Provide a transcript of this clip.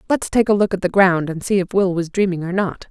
Let's take a look at the ground and see if Will was dreaming or not.